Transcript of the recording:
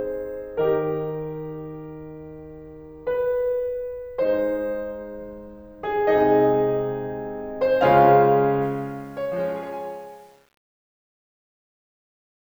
(no speech)